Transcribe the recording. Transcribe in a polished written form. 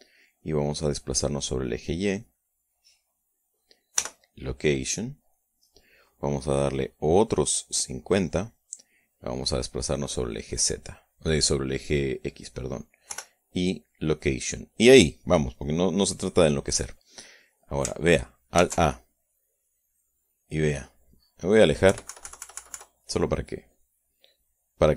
Y vamos a desplazarnos sobre el eje Y. Location. Vamos a darle otros 50. Vamos a desplazarnos sobre el eje Z. Sobre el eje X, perdón. Y location. Y ahí, vamos, porque no se trata de enloquecer. Ahora, vea, Alt A. Y vea. Me voy a alejar. Solo para que